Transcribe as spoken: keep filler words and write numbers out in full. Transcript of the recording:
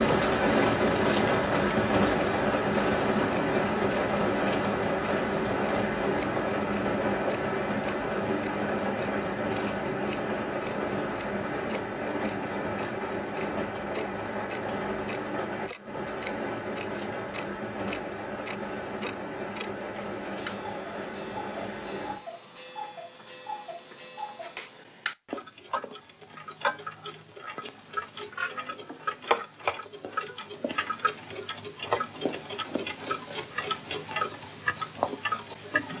(no speech)